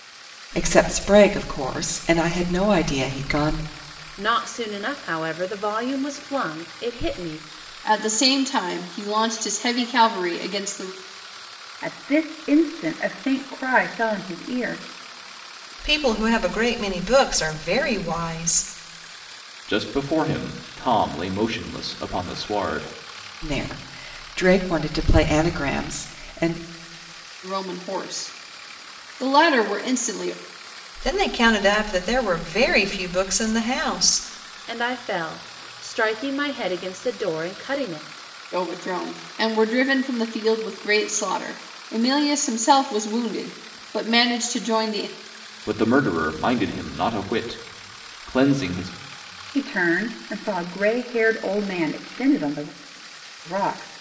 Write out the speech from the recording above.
Except Sprague, of course, and I had no idea he'd gone. Not soon enough, however, the volume was flung. It hit me. At the same time, he launched his heavy cavalry against the... At this instant, a faint cry fell in his ear. People who have a great many books are very wise. Just before him, Tom lay motionless upon the sward. There. Drake wanted to play anagrams, and... Roman horse. The latter were instantly... Then they counted up that there were very few books in the house. And I fell, striking my head against the door and cutting it. Overthrown, and were driven from the field with great slaughter. Emilius himself was wounded, but managed to join the... But the murderer minded him not a whit, cleansing his... He turned and saw a gray-haired old man extended on the rocks,